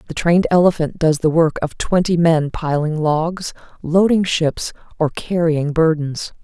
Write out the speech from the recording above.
The trained elephant does the work of 20 men piling logs, loading ships, or carrying burdens.